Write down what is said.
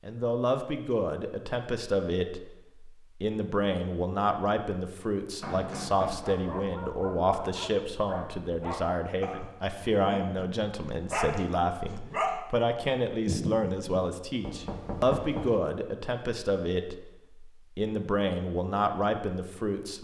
And though love be good, a tempest of it in the brain will not ripen the fruits like a soft steady wind, or waft the ships home to their desired haven. I fear I am no gentleman, said he, laughing, but I can at least learn as well as teach. Love be good, a tempest of it in the brain will not ripen the fruits